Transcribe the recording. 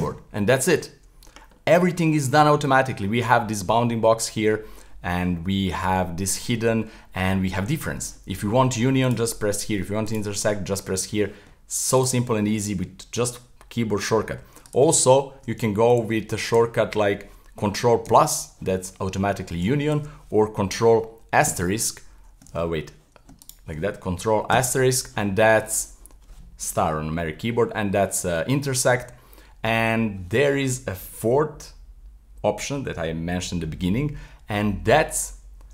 export, and that's it. Everything is done automatically. We have this bounding box here, and we have this hidden, and we have difference. If you want union, just press here. If you want intersect, just press here. So simple and easy with just keyboard shortcut. Also, you can go with a shortcut like Control plus, that's automatically union, or Control asterisk, like that, Control asterisk, and that's star on numeric keyboard, and that's intersect. And there is a fourth option that I mentioned at the beginning, and that's